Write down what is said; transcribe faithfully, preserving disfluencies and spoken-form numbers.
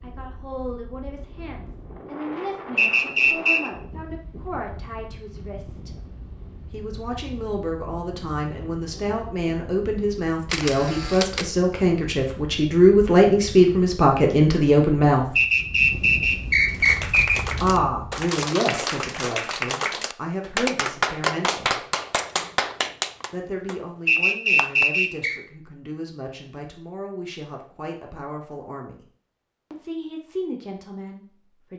I got hold of one of his hands, and in lifting it to pull him up found a cord tied to his wrist." He was watching Milburgh all the time, and when the stout man opened his mouth to yell he thrust a silk handkerchief, which he drew with lightning speed from his pocket, into the open mouth. "Ah, really, yes," said the polite Chief. "I have heard this affair mentioned. Let there be only one man in every district who can do as much, and by tomorrow we shall have quite a powerful army." Fancying he had seen the gentleman, for